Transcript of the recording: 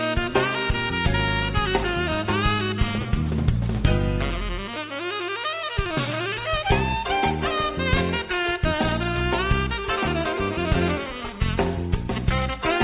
(no speech)